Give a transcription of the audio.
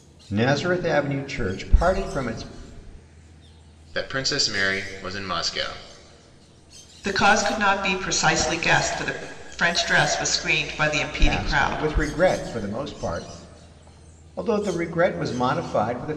Nazareth Avenue Church parted from its... that Princess Mary was in Moscow. The cause could not be precisely guessed, for the French dress was screened by the impeding crowd. With regret, for the most part, although the regret was modified with